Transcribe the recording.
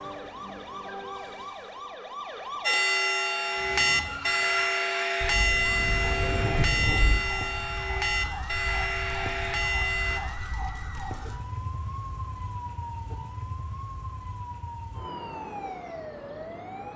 (no speech)